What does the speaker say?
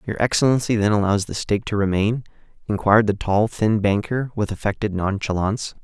Your Excellency then allows the stake to remain?" inquired the tall, thin banker with affected nonchalance.